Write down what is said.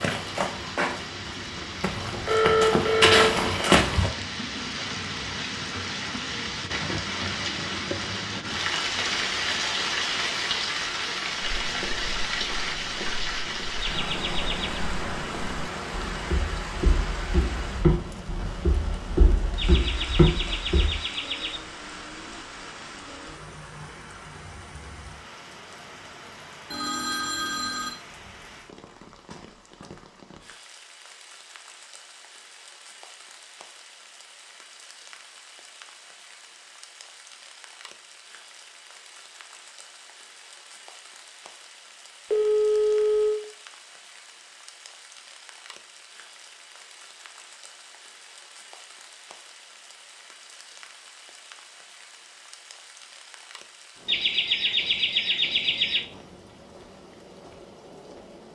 (no speech)